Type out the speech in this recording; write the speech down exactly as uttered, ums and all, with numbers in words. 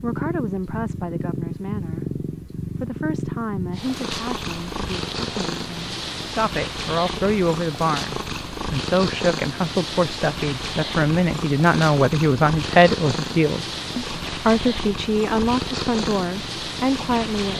Ricardo was impressed by the governor's manner. For the first time, a hint of passion could be expected in him. "Stop it, or I'll throw you over the barn." And so shook and hustled poor Stuffy that for a minute he did not know whether he was on his head or his heels. Arthur Peachy unlocked his front door and quietly